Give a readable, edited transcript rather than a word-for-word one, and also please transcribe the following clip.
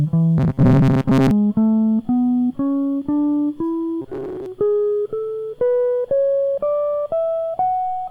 (no speech)